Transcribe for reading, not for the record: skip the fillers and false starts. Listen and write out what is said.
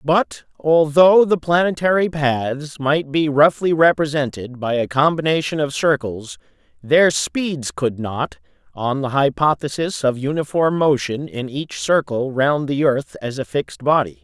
But although the planetary paths might be roughly represented by a combination of circles, their speeds could not, on the hypothesis of uniform motion in each circle round the Earth as a fixed body.